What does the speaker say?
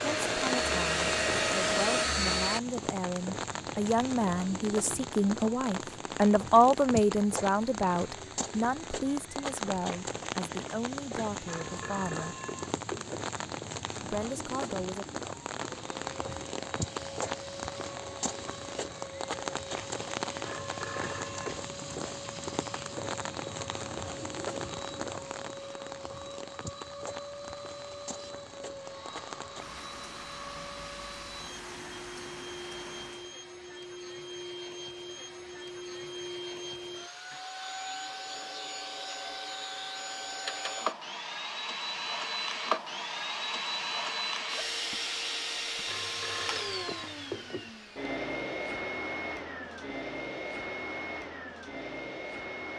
Once upon a time, there dwelt in the land of Erin a young man who was seeking a wife, and of all the maidens round about, none pleased him as well as the only daughter of the farmer. Brenda's cargo was a